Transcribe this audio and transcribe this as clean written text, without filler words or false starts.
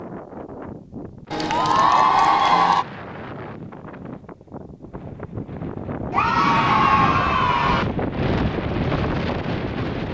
(no speech)